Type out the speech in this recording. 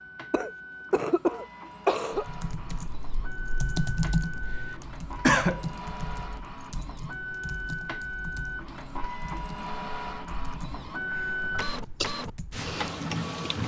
(no speech)